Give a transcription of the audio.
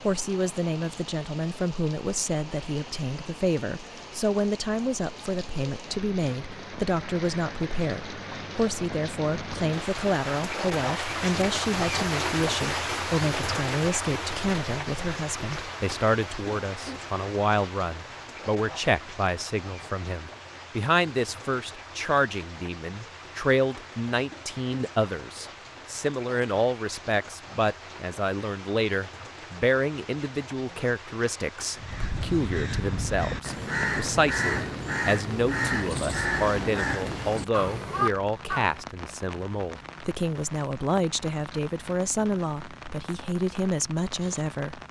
Horsey was the name of the gentleman from whom it was said that he obtained the favor, so when the time was up for the payment to be made, the doctor was not prepared. Horsey therefore claimed the collateral, the wealth, and thus she had to meet the issue, or make a timely escape to Canada with her husband. They started toward us on a wild run, but were checked by a signal from him. Behind this first charging demon trailed 19 others, similar in all respects, but, as I learned later, bearing individual characteristics peculiar to themselves, precisely as no two of us are identical, although we are all cast in a similar mold. The king was now obliged to have David for a son-in-law, but he hated him as much as ever.